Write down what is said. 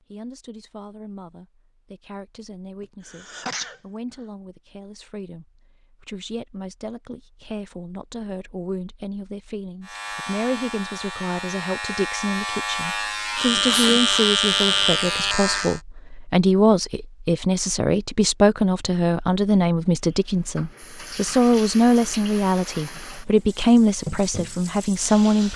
He understood his father and mother, their characters and their weaknesses, and went along with a careless freedom, which was yet most delicately careful not to hurt or wound any of their feelings. But Mary Higgins was required as a help to Dixon in the kitchen. She was to hear and see as little of Frederick as possible, and he was, if necessary, to be spoken of to her under the name of Mr. Dickinson. The sorrow was no less in reality, but it became less oppressive from having someone in